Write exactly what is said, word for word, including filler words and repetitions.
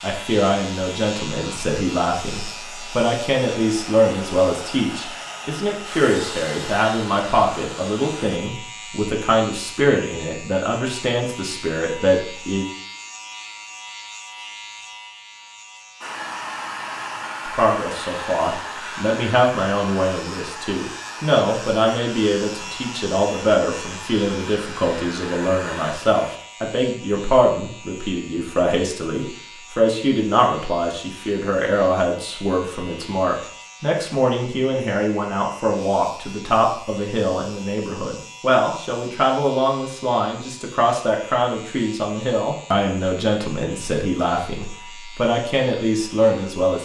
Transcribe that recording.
I fear I am no gentleman, said he, laughing, but I can at least learn as well as teach. Isn't it curious, Harry, to have in my pocket a little thing with a kind of spirit in it that understands the spirit that is... Progress so far. Let me have my own way in this too. No, but I may be able to teach it all the better from feeling the difficulties of a learner myself. I beg your pardon, repeated Euphra hastily, for as Hugh did not reply, she feared her arrow had swerved from its mark. Next morning, Hugh and Harry went out for a walk to the top of a hill in the neighborhood. Well, shall we travel along this line, just across that crown of trees on the hill? I am no gentleman, said he, laughing, but I can at least learn as well as